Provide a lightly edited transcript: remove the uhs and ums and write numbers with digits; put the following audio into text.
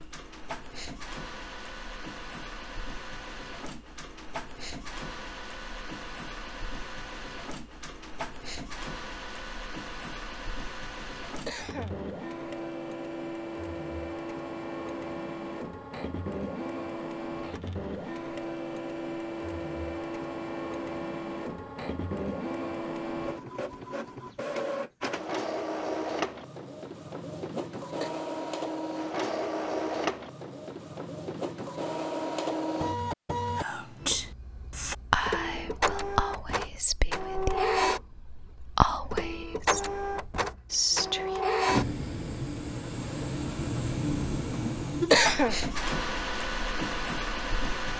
(no speech)